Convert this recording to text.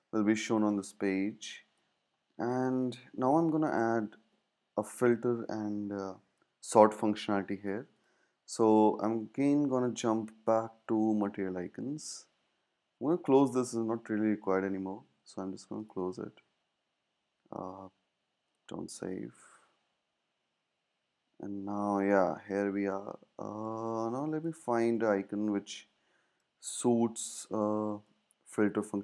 will be shown on this page. And now I'm going to add a filter and sort functionality here. So I'm again going to jump back to material icons. I'm going to close this, is not really required anymore, so I'm just going to close it. Don't save. And now, yeah, here we are. Now let me find an icon which suits filter function.